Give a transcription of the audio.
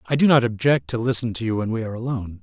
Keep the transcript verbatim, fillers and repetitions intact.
I do not object to listen to you when we are alone.